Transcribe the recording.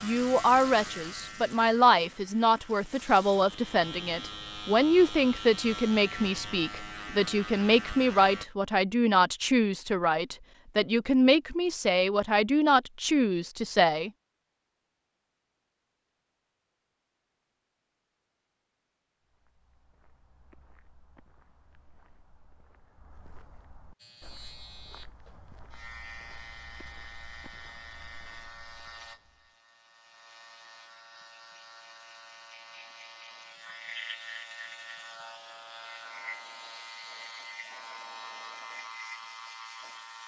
You are wretches, but my life is not worth the trouble of defending it. When you think that you can make me speak, that you can make me write what I do not choose to write, that you can make me say what I do not choose to say,